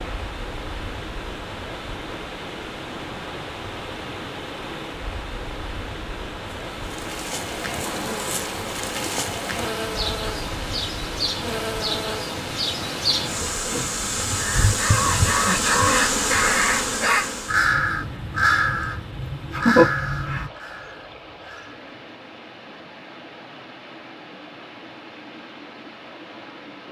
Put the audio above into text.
(no speech)